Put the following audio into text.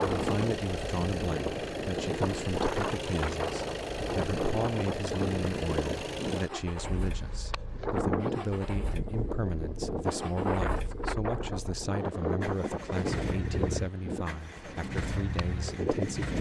You'll find that you have drawn a blank, that she comes from Topeka, Kansas, that her paw made his linen oil, and that she is religious. With the mutability and impermanence of this mortal life, so much as the sight of a member of the class of 1875, after 3 days' intensive